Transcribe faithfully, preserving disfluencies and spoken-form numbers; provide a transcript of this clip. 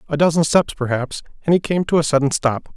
A dozen steps perhaps, and he came to a sudden stop.